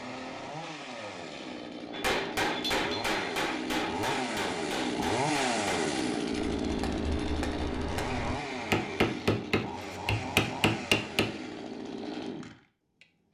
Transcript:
(no speech)